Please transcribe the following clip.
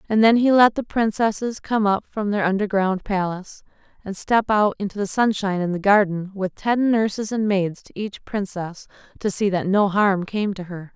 And then he let the princesses come up from their underground palace and step out into the sunshine in the garden with 10 nurses and maids to each princess to see that no harm came to her.